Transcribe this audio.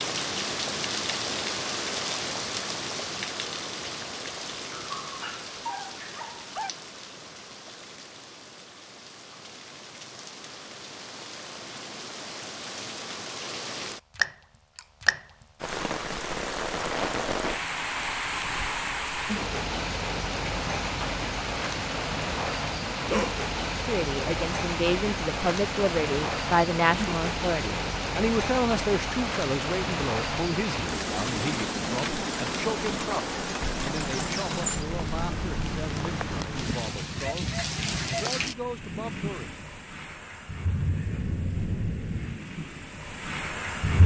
Against invasion to the public liberty by the national authorities. And he was telling us there's two fellows waiting below to pull his unit down and he gets from and chug him crop. And then they chop up the rough after and sell him for Bob of Skull. So out he goes to Bob Curry.